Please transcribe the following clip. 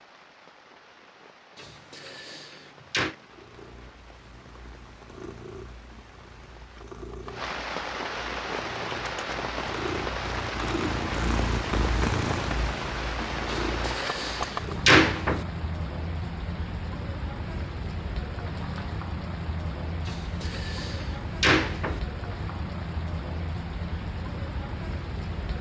(no speech)